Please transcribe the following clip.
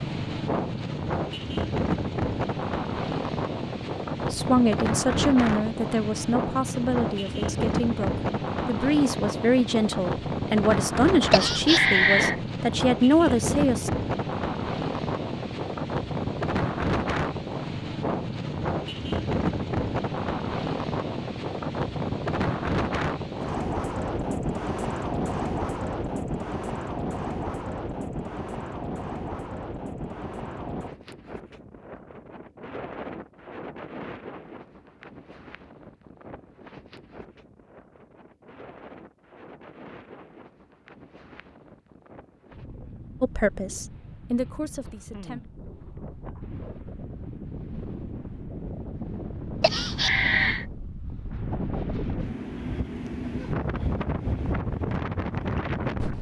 swung it in such a manner that there was no possibility of its getting broken. The breeze was very gentle, and what astonished us chiefly was that she had no other sails. Purpose. In the course of these attempts,